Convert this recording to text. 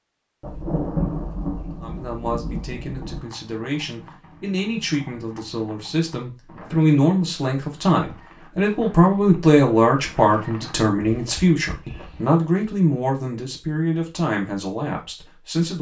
Phenomena must be taken into consideration in any treatment of the solar system through enormous length of time, and it will probably play a large part in determining its future. Not greatly more than this period of time has elapsed since it